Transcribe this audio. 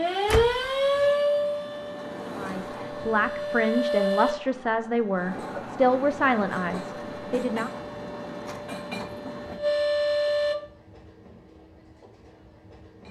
Black-fringed and lustrous as they were, still were silent eyes. They did not.